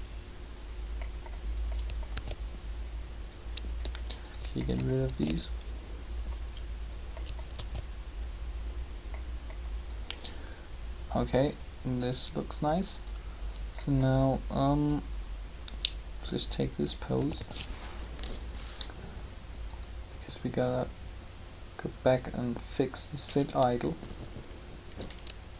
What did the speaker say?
Okay, getting rid of these. Okay, this looks nice. So now just take this pose, because we gotta go back and fix the sit idle.